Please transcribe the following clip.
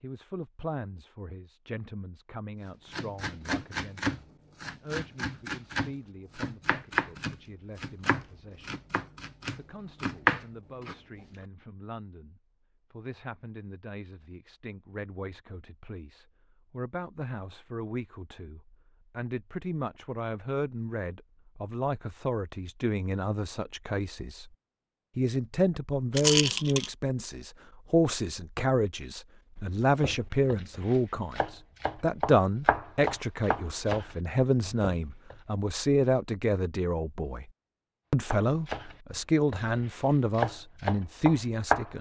He was full of plans for his gentleman's coming out strong and like a gentleman, and urged me to begin speedily upon the pocketbook which he had left in my possession. The constables and the Bow Street men from London, for this happened in the days of the extinct red-waistcoated police, were about the house for a week or two, and did pretty much what I have heard and read of like authorities doing in other such cases. He is intent upon various new expenses, horses and carriages, and lavish appearance of all kinds. That done, extricate yourself in heaven's name, and we'll see it out together, dear old boy. Good fellow, a skilled hand, fond of us, and enthusiastic